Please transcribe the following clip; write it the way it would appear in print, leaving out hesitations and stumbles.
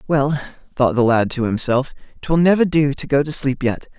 "Well," thought the lad to himself, "'twill never do to go to sleep yet.